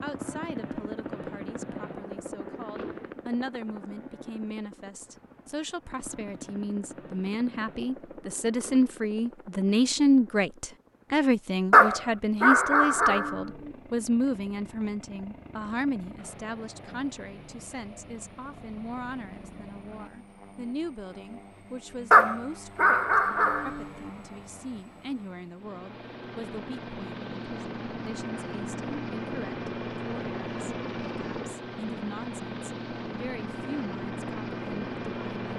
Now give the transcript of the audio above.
Outside of political parties, properly so-called, another movement became manifest. Social prosperity means the man happy, the citizen free, the nation great. Everything which had been hastily stifled was moving and fermenting. A harmony established contrary to sense is often more onerous than a war. The new building, which was the most correct and decrepit thing to be seen anywhere in the world, was the weak point of the prison. Nations hasty, incorrect, full of errors, hiccups, and of nonsense. Very few minds comprehended the divine